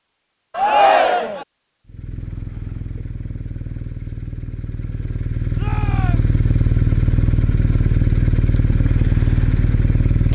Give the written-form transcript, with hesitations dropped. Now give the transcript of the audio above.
(no speech)